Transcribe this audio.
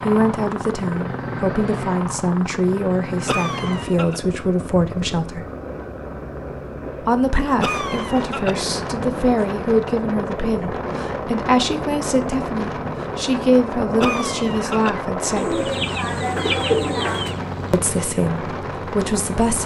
He went out of the town, hoping to find some tree or haystack in the fields which would afford him shelter. On the path in front of her stood the fairy who had given her the pin, and as she glanced at Daphne, she gave a little mischievous laugh and said, "It's this inn," which was the best